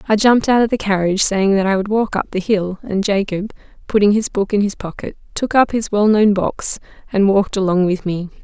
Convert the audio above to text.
I jumped out of the carriage, saying that I would walk up the hill, and Jacob, putting his book in his pocket, took up his well-known box and walked along with me.